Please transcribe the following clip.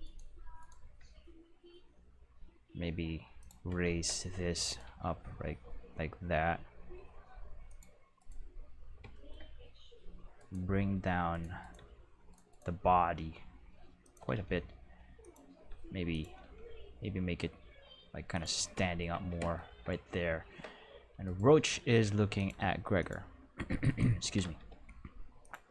maybe raise this up right like that. Bring down the body quite a bit. Maybe make it like kind of standing up more right there. And Roach is looking at Gregor. Excuse me.